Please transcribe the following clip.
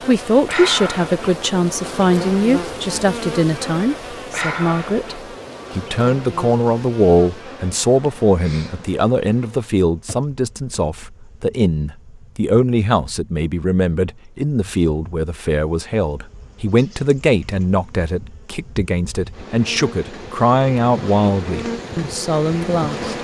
"We thought we should have a good chance of finding you just after dinner time," said Margaret. He turned the corner of the wall and saw before him at the other end of the field, some distance off, the inn, the only house, it may be remembered, in the field where the fair was held. He went to the gate and knocked at it, kicked against it, and shook it, crying out wildly, "Solemn blast!